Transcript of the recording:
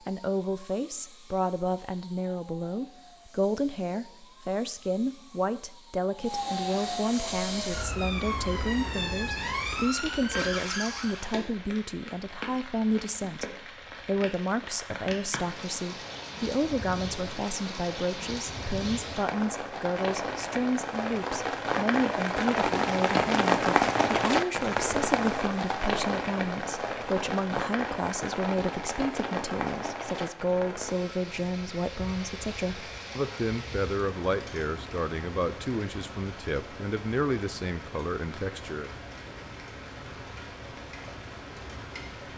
an oval face, broad above and narrow below, golden hair, fair skin, white, delicate, and well-formed hands with slender, tapering fingers. These were considered as marking a type of beauty and of high family descent. They were the marks of aristocracy. The oval garments were fastened by brooches, pins, buttons, girdles, strings, and loops, many of them beautifully made and ornamented. The Irish were excessively fond of personal ornaments, which among the higher classes were made of expensive materials, such as gold, silver, gems, white bronze, etc. A thin feather of light hair starting about 2 inches from the tip and of nearly the same color and texture.